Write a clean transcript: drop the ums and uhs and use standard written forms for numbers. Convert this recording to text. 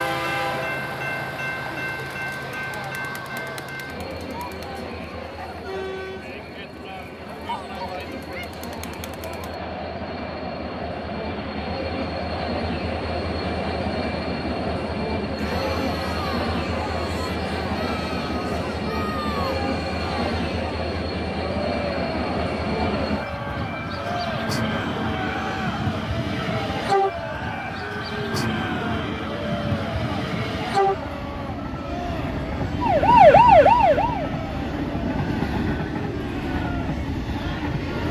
(no speech)